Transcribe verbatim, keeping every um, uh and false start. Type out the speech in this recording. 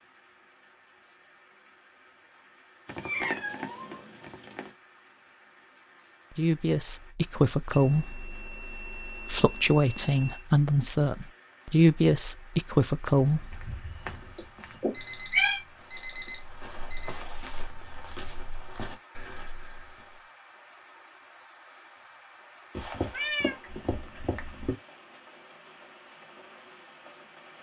Dubious, equivocal, fluctuating and uncertain. Dubious, equivocal,